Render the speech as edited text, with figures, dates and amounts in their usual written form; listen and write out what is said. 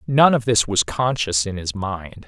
None of this was conscious in his mind.